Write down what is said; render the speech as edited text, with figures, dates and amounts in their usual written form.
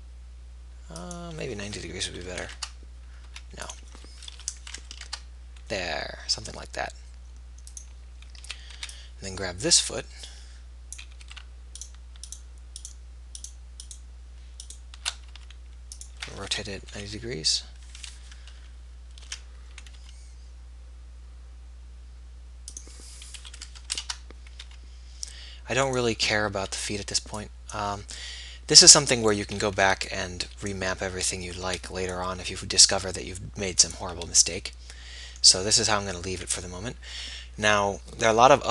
Maybe 90 degrees would be better. No. There, something like that. And then grab this foot. Rotate it 90 degrees. I don't really care about the feet at this point. This is something where you can go back and remap everything you like later on if you discover that you've made some horrible mistake. So this is how I'm going to leave it for the moment. Now, there are a lot of